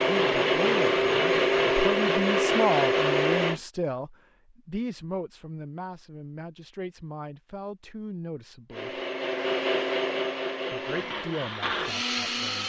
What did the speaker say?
For we being small and lame still, these motes from the mass of a magistrate's mind fell too noticeably. A great deal, Master,